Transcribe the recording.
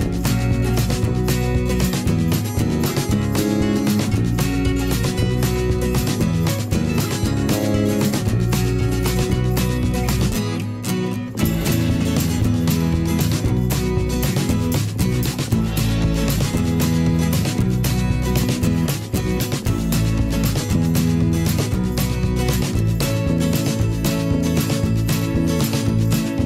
(no speech)